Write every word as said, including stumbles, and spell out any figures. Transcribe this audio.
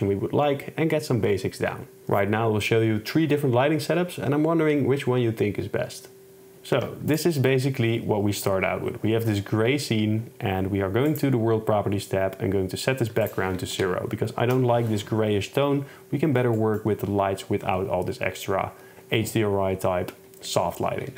we would like and get some basics down. Right now we'll show you three different lighting setups and I'm wondering which one you think is best. So this is basically what we start out with. We have this gray scene and we are going to the World Properties tab and going to set this background to zero because I don't like this grayish tone. We can better work with the lights without all this extra H D R I type soft lighting.